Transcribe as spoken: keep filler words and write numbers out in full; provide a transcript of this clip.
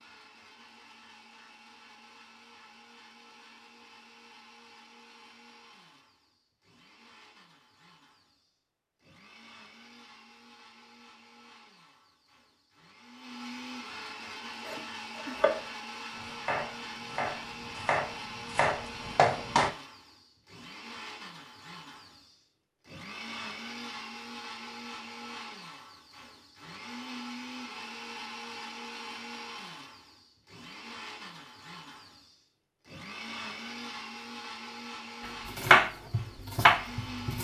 (no speech)